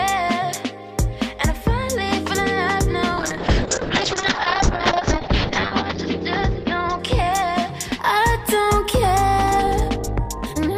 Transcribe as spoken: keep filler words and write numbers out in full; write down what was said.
(no speech)